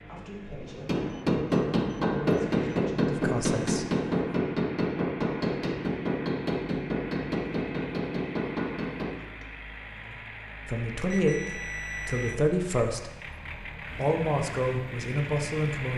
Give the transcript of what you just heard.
After you capture of Cossacks. From the 28th till the 31st, all Moscow was in a bustle and commotion.